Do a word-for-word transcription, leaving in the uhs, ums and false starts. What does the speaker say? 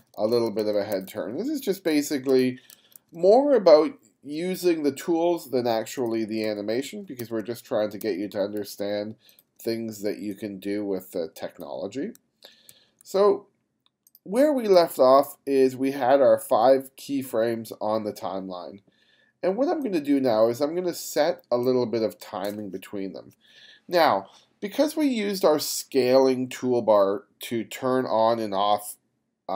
a little bit of a head turn. This is just basically more about using the tools than actually the animation, because we're just trying to get you to understand things that you can do with the technology. So where we left off is we had our five keyframes on the timeline. And what I'm going to do now is I'm going to set a little bit of timing between them. Now, because we used our scaling toolbar to turn on and off